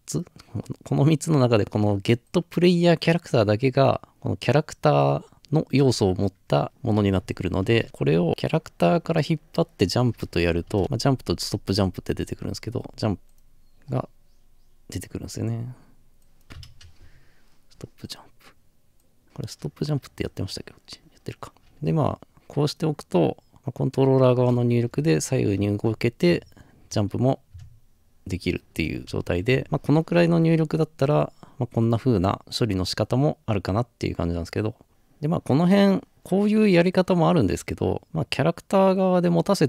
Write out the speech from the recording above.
つ、この3つの中でこのゲットプレイヤーキャラクターだけがこのキャラクターの要素を持ったものになってくるので、これをキャラクターから引っ張ってジャンプとやると、ジャンプとストップジャンプって出てくるんですけど、ジャンプが出てくるんですよね。ストップジャンプ。これストップジャンプってやってましたっけ？こっちやってるか。で、こうしておくと、コントローラー側の入力で左右に動けて、ジャンプもできるっていう状態で、このくらいの入力だったら、こんな風な処理の仕方もあるかなっていう感じなんですけど、で、この辺、こういうやり方もあるんですけど、キャラクター側で持たせ